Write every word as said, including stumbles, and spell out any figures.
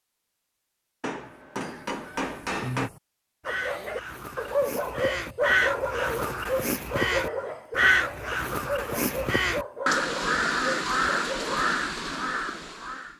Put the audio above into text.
(no speech)